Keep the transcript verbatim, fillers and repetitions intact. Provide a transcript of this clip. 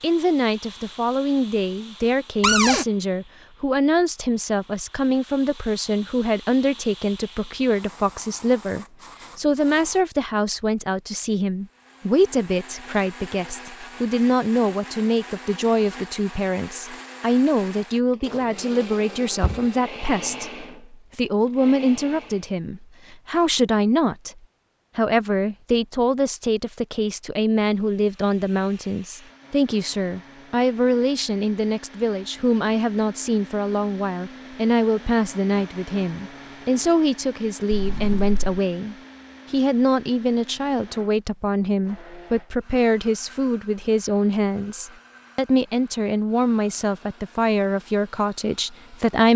In the night of the following day there came a messenger, who announced himself as coming from the person who had undertaken to procure the fox's liver. So the master of the house went out to see him. "Wait a bit," cried the guest, who did not know what to make of the joy of the two parents. "I know that you will be glad to liberate yourself from that pest." The old woman interrupted him. "How should I not?" However, they told the state of the case to a man who lived on the mountains. "Thank you, sir. I have a relation in the next village whom I have not seen for a long while, and I will pass the night with him." And so he took his leave and went away. He had not even a child to wait upon him, but prepared his food with his own hands. "Let me enter and warm myself at the fire of your cottage, that I